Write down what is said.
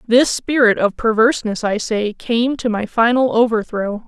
This spirit of perverseness, I say, came to my final overthrow.